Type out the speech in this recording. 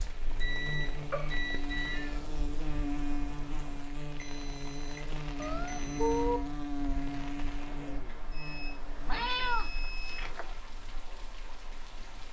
(no speech)